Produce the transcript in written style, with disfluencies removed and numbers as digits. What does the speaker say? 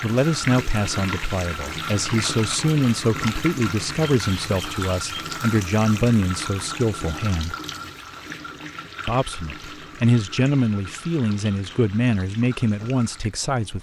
But let us now pass on to Pliable, as he so soon and so completely discovers himself to us under John Bunyan's so skillful hand. Obstinate, and his gentlemanly feelings and his good manners make him at once take sides with